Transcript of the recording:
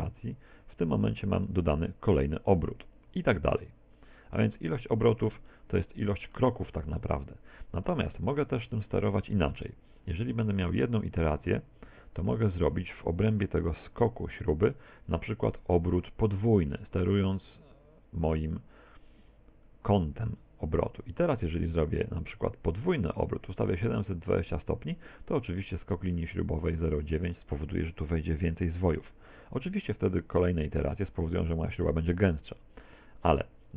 aplikacji. W tym momencie mam dodany kolejny obrót i tak dalej. A więc ilość obrotów to jest ilość kroków tak naprawdę. Natomiast mogę też tym sterować inaczej. Jeżeli będę miał jedną iterację, to mogę zrobić w obrębie tego skoku śruby na przykład obrót podwójny, sterując moim kątem obrotu. I teraz jeżeli zrobię na przykład podwójny obrót, ustawię 720 stopni, to oczywiście skok linii śrubowej 0,9 spowoduje, że tu wejdzie więcej zwojów. Oczywiście wtedy kolejne iteracje spowodują, że moja śruba będzie gęstsza. Ale